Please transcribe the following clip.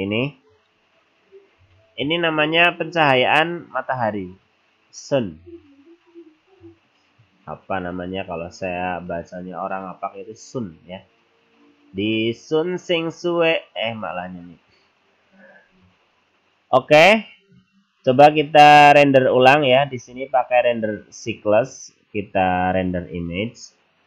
Ini namanya pencahayaan matahari, sun. Apa namanya kalau saya bahasanya orang apa itu sun ya. Di sun sing suwe malahnya nih. Oke. Coba kita render ulang ya. Di sini pakai render cycles, kita render image.